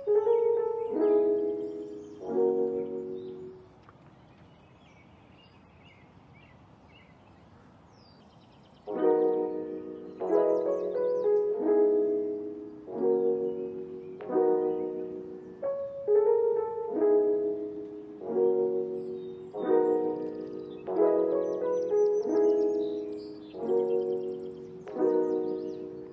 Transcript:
(no speech)